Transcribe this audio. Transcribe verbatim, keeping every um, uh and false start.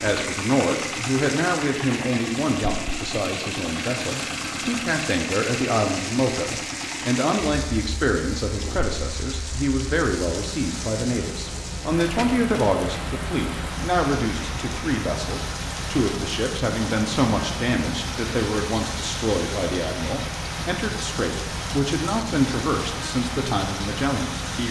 As for the North, who had now with him only one yacht besides his own vessel, he cast anchor at the island of Mocha, and unlike the experience of his predecessors, he was very well received by the natives. On the twentieth of August, the fleet, now reduced to three vessels, two of the ships having been so much damaged that they were at once destroyed by the admiral, entered the strait, which had not been traversed since the time of Magellan. He